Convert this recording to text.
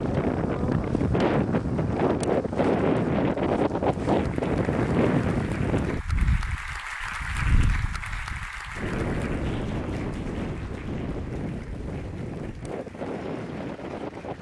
(no speech)